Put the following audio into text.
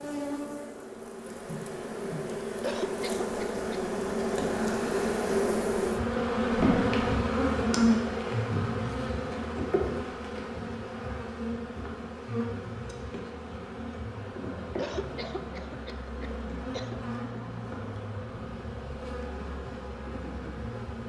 (no speech)